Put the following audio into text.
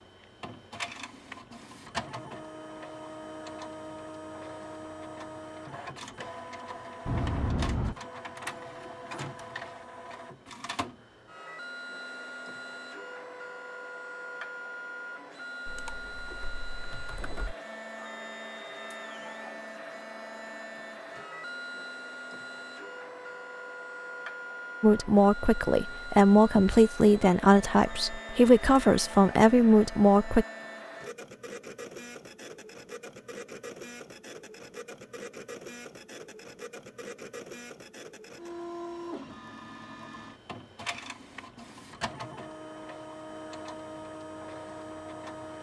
Mood more quickly and more completely than other types. He recovers from every mood more quickly.